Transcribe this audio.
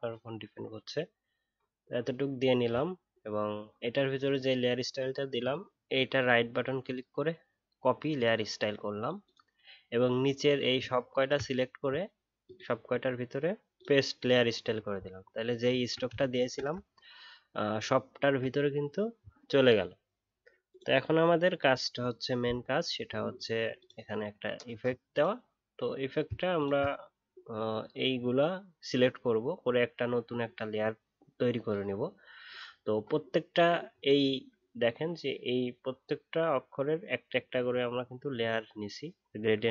আপনার উপর ডিপেন্ড করছে। এতটুকু দিয়ে নিলাম এবং এটার ভিতরে যে লেয়ার স্টাইলটা দিলাম এইটা রাইট বাটন ক্লিক করে কপি লেয়ার স্টাইল করলাম এবং নিচের এই সব কয়টা সিলেক্ট করে সব কয়টার ভিতরে পেস্ট লেয়ার স্টাইল করে দিলাম। তাহলে যেই স্ট্রোকটা দিয়েছিলাম সবটার ভিতরে কিন্তু চলে গেল। তো এখন আমাদের কাজটা হচ্ছে মেন কাজ, সেটা হচ্ছে এখানে একটা ইফেক্ট দেওয়া। তো ইফেক্টটা আমরা এইগুলা সিলেক্ট করব, করে একটা নতুন একটা লেয়ার তৈরি করে নিব। তো প্রত্যেকটা এই দেখেন যে এই প্রত্যেকটা অক্ষরের একটা একটা করে আমরা কিন্তু লেয়ার নিছি গ্রেডিয়েন্ট